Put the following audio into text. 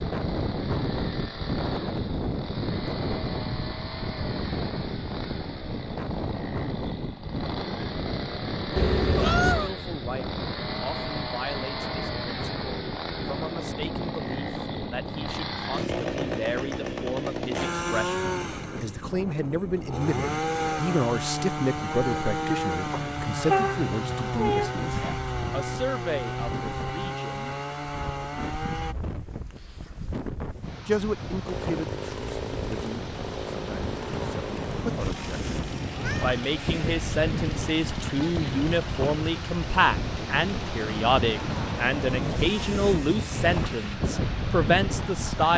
Skillful writer often violates this principle from a mistaken belief that he should constantly vary the form of his expression. As the claim had never been admitted, even our stiff-necked brother practitioner consented for once to do as he was asked. A survey of this region Jesuit inculcated the truths of religion, sometimes accepted without objection. by making his sentences too uniformly compact and periodic, and an occasional loose sentence prevents the style